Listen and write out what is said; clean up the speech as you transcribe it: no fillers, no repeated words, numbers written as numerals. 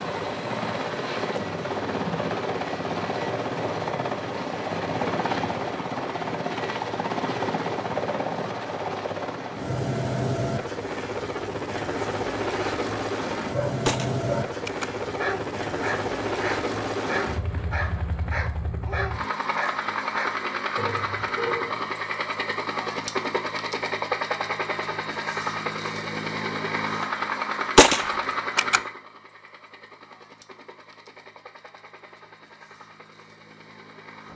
(no speech)